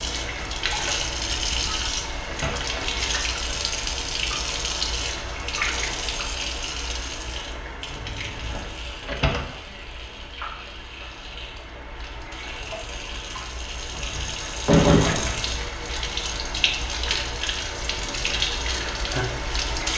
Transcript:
(no speech)